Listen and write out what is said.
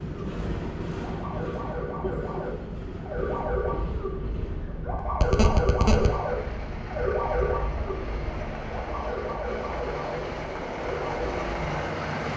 (no speech)